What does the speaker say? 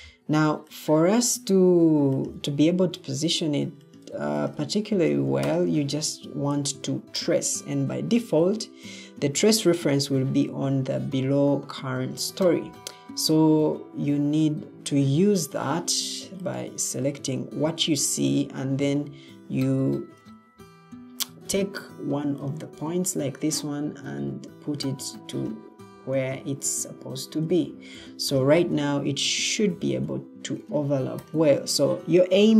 Now, for us to be able to position it particularly well, you just want to trace, and by default the trace reference will be on the below current story. So you need to use that by selecting what you see, and then you take one of the points like this one and put it to where it's supposed to be. So right now it should be able to overlap well. So your aim